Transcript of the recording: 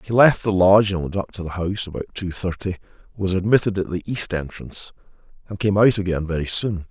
He left the lodge and went up to the house about 2:30, was admitted at the east entrance, and came out again very soon.